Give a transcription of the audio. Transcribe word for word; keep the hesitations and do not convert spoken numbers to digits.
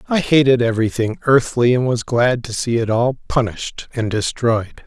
I hated everything earthly and was glad to see it all punished and destroyed.